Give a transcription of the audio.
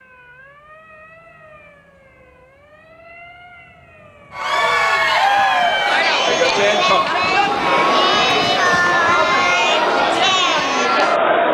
(no speech)